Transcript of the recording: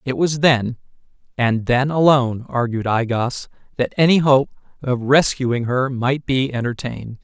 It was then, and then alone, argued Aigas, that any hope of rescuing her might be entertained.